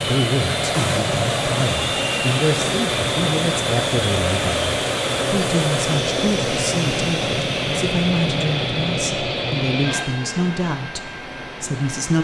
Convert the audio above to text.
They were too weak to fight, and were asleep a few minutes after they lay down. It will do us much good to see take it, as if I might do it myself. Will release things, no doubt, said Mrs. Nutter.